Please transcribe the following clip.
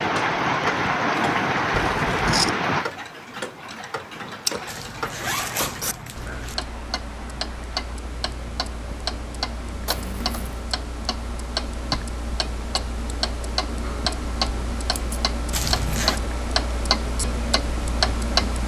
(no speech)